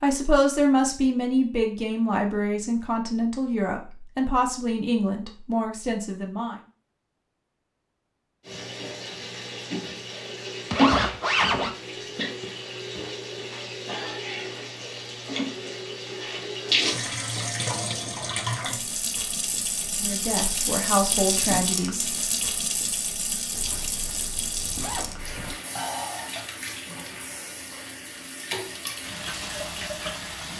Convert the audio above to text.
I suppose there must be many big game libraries in continental Europe, and possibly in England, more extensive than mine. Their deaths were household tragedies.